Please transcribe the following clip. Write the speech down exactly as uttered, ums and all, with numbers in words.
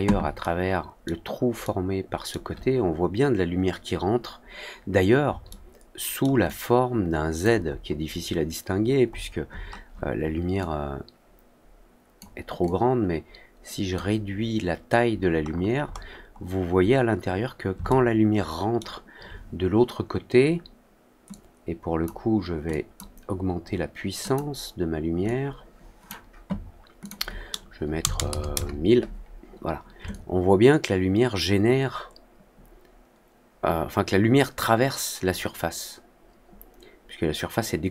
D'ailleurs, à travers le trou formé par ce côté, on voit bien de la lumière qui rentre. D'ailleurs, sous la forme d'un Z qui est difficile à distinguer puisque euh, la lumière euh, est trop grande. Mais si je réduis la taille de la lumière, vous voyez à l'intérieur que quand la lumière rentre de l'autre côté, et pour le coup, je vais augmenter la puissance de ma lumière. Je vais mettre euh, mille. Voilà. On voit bien que la lumière génère, euh, enfin que la lumière traverse la surface, puisque la surface est découpée.